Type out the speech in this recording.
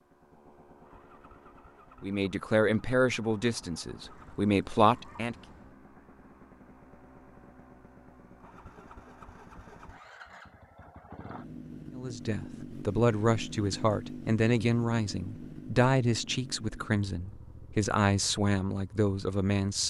We may declare imperishable distances. We may plot and... his death. The blood rushed to his heart, and then again rising, dyed his cheeks with crimson. His eyes swam like those of a man